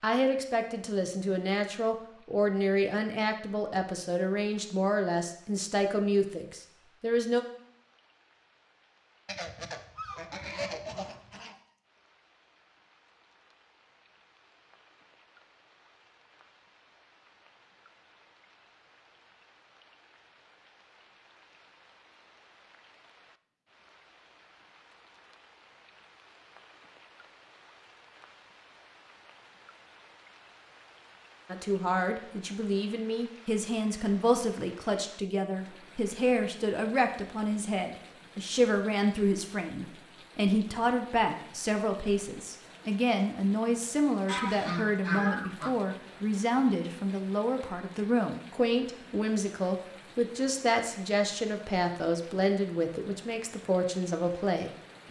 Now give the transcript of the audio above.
I had expected to listen to a natural, ordinary, unactable episode arranged more or less in steichomuthics. There is no... Not too hard. Did you believe in me? His hands convulsively clutched together. His hair stood erect upon his head. A shiver ran through his frame, and he tottered back several paces. Again, a noise similar to that heard a moment before resounded from the lower part of the room. Quaint, whimsical, with just that suggestion of pathos blended with it which makes the fortunes of a play.